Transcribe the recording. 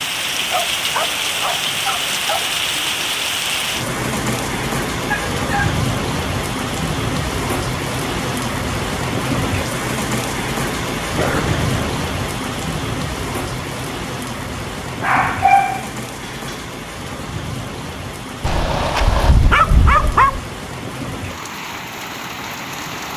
(no speech)